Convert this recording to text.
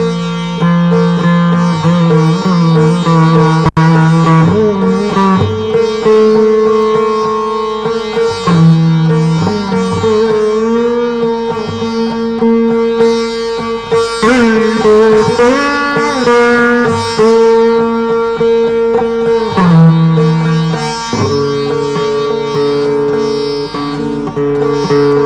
(no speech)